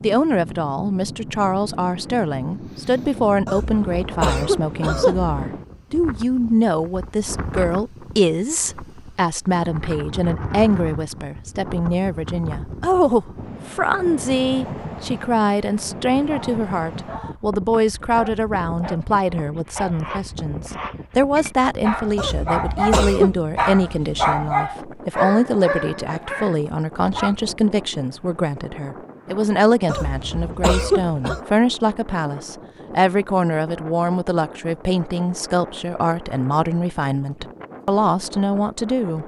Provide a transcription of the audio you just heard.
The owner of it all, Mr. Charles R. Sterling, stood before an open grate fire smoking a cigar. "Do you know what this girl is?" asked Madam Page in an angry whisper, stepping near Virginia. "Oh, Phronsie!" she cried and strained her to her heart, while the boys crowded around and plied her with sudden questions. There was that in Felicia that would easily endure any condition in life, if only the liberty to act fully on her conscientious convictions were granted her. It was an elegant mansion of gray stone, furnished like a palace, every corner of it warm with the luxury of painting, sculpture, art, and modern refinement. A loss to know what to do.